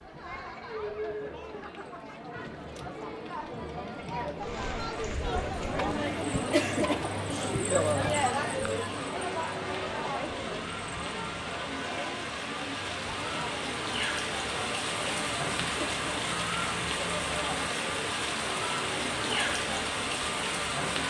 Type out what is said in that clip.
(no speech)